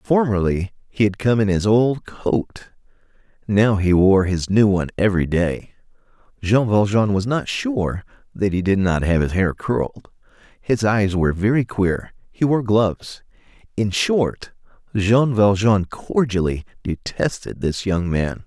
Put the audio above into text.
Formerly, he had come in his old coat. Now he wore his new one every day. Jean Valjean was not sure that he did not have his hair curled. His eyes were very queer. He wore gloves. In short, Jean Valjean cordially detested this young man.